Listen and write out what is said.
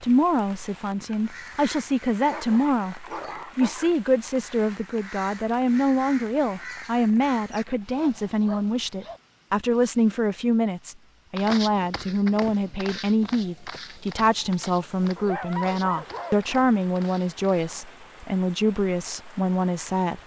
Tomorrow, said Fantine, I shall see Cosette tomorrow. You see, good sister of the good God, that I am no longer ill. I am mad. I could dance if anyone wished it. After listening for a few minutes, a young lad, to whom no one had paid any heed, detached himself from the group and ran off. You're charming when one is joyous, and lugubrious when one is sad.